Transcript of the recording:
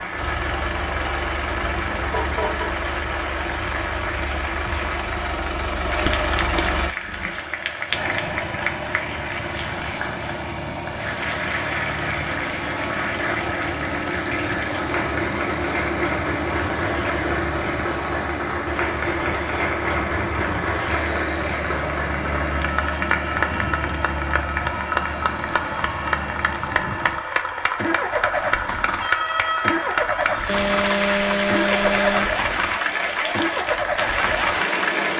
(no speech)